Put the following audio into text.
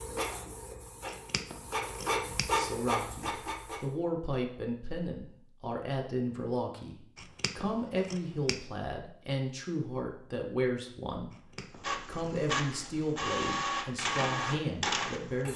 So Rocky, the warpipe and pennon are at Inverlochie. Come every hill-plaid and true heart that wears one. Come every steel blade and strong hand that bears